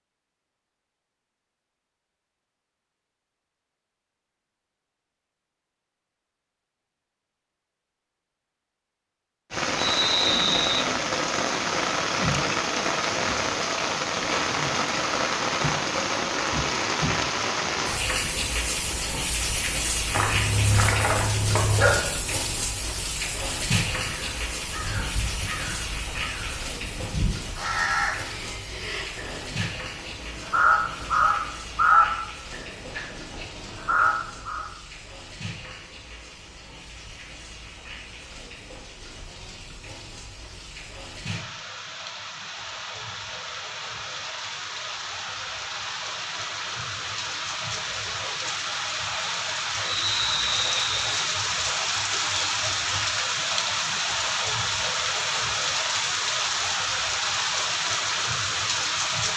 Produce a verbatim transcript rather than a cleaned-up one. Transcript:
(no speech)